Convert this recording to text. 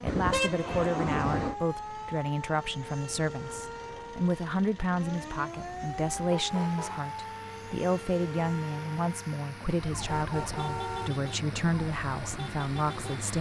It lasted but a quarter of an hour, both dreading interruption from the servants. And with 100 pounds in his pocket and desolation in his heart, the ill-fated young man once more quitted his childhood's home, afterward she returned to the house and found Locksley standing